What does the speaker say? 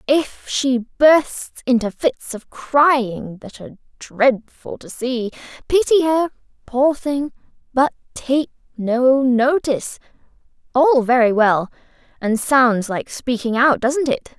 If she bursts into fits of crying that are dreadful to see, pity her, poor thing, but take no notice. All very well, and sounds like speaking out, doesn't it?